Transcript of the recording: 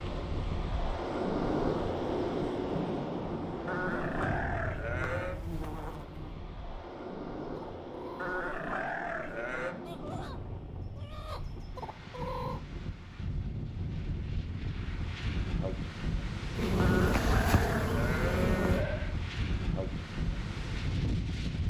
(no speech)